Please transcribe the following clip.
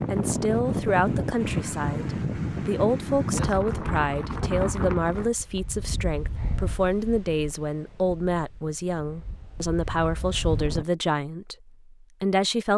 And still, throughout the countryside, the old folks tell with pride tales of the marvelous feats of strength performed in the days when Old Matt was young, on the powerful shoulders of the giant. And as she felt